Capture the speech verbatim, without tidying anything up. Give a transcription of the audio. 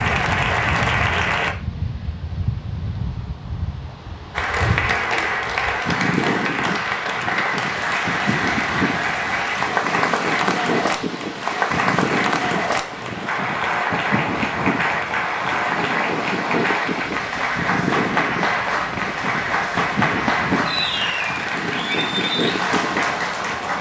(no speech)